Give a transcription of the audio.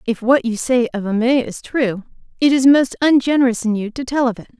If what you say of Aimée is true, it is most ungenerous in you to tell of it.